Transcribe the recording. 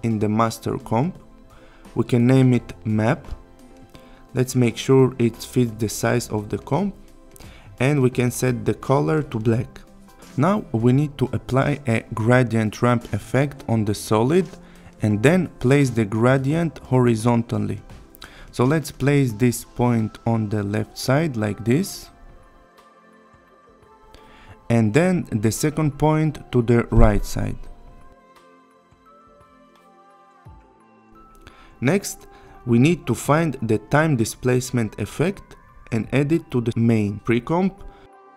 in the master comp. We can name it map. Let's make sure it fits the size of the comp, and we can set the color to black. Now we need to apply a gradient ramp effect on the solid and then place the gradient horizontally. So let's place this point on the left side like this, and then the second point to the right side. Next, we need to find the time displacement effect and add it to the main pre-comp.